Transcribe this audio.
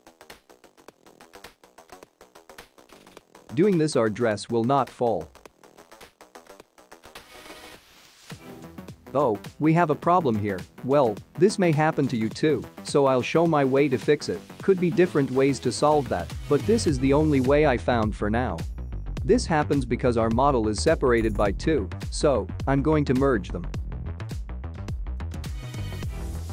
Doing this, our dress will not fall. Oh, we have a problem here. Well, this may happen to you too, so I'll show my way to fix it. Could be different ways to solve that, but this is the only way I found for now. This happens because our model is separated by 2, so I'm going to merge them.